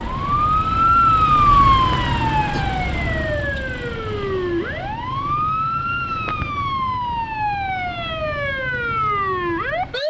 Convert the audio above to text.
(no speech)